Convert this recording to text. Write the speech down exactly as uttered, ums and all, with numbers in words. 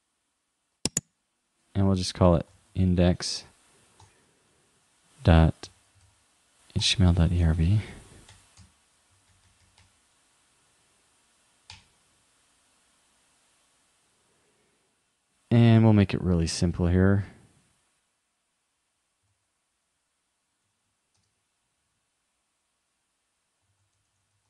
and we'll just call it index dot H T M L dot E R B. And we'll make it really simple here.